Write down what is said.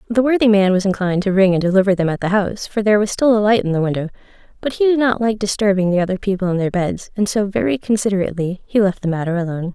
The worthy man was inclined to ring and deliver them at the house, for there was still a light in the window, but he did not like disturbing the other people in their beds, and so very considerately he left the matter alone.